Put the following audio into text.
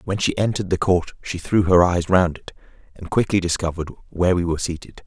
When she entered the court, she threw her eyes round it, and quickly discovered where we were seated.